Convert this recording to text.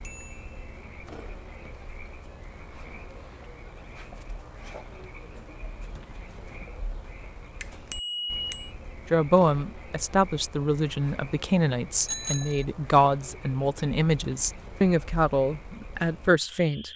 Jeroboam established the religion of the Canaanites and made gods and molten images. The of cattle, at first faint,